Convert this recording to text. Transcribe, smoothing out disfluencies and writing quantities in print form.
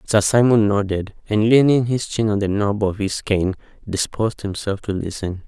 Sir Simon nodded, and leaning his chin on the knob of his cane, disposed himself to listen.